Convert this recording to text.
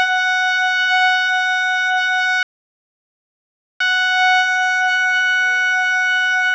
(no speech)